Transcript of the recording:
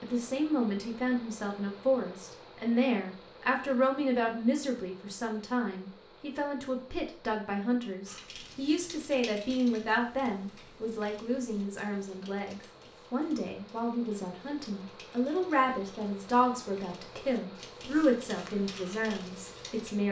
At the same moment he found himself in a forest, and there, after roaming about miserably for some time, he fell into a pit dug by hunters. He used to say that being without them was like losing his arms and legs. One day, while he was out hunting, a little rabbit that his dogs were about to kill threw itself into his arms. Its merry